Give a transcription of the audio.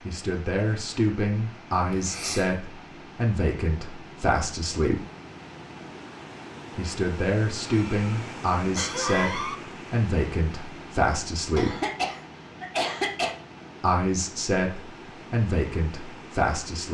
He stood there, stooping, eyes set and vacant, fast asleep. He stood there, stooping, eyes set and vacant, fast asleep. Eyes set and vacant, fast asleep.